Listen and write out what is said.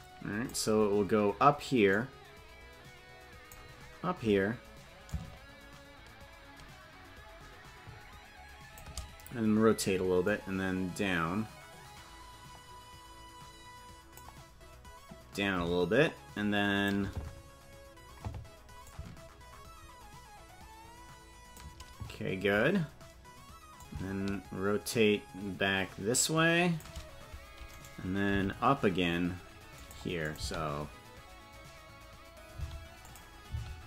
Alright, so it will go up here. Up here. And rotate a little bit, and then down. Down a little bit, and then... Okay, good. And rotate back this way. And then up again here, so...